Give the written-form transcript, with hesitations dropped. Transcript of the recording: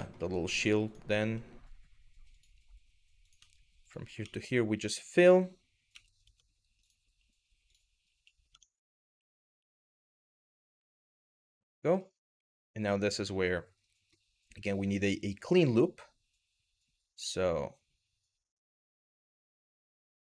little shield then. From here to here, we just fill. Go. And now this is where, again, we need a clean loop. So